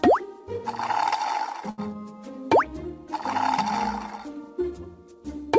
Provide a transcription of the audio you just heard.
(no speech)